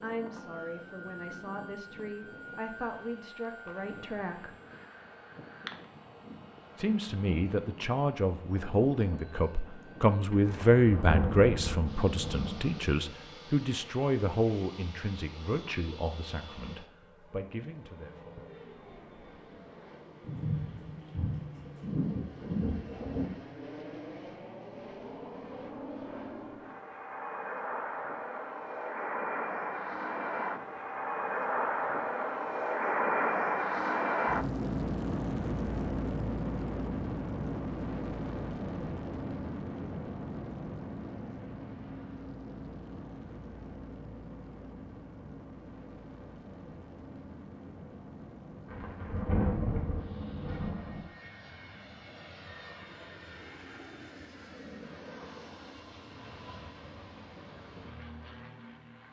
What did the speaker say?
I'm sorry for when I saw this tree. I thought we'd struck the right track. Seems to me that the charge of withholding the cup comes with very bad grace from Protestant teachers who destroy the whole intrinsic virtue of the sacrament by giving to their followers.